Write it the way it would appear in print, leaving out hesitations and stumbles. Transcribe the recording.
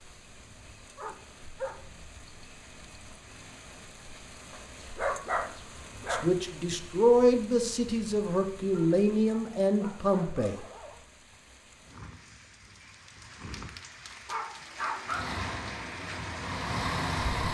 which destroyed the cities of Herculaneum and Pompeii.